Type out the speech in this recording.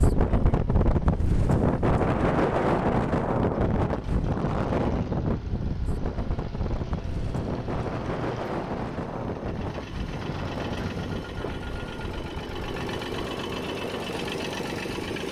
(no speech)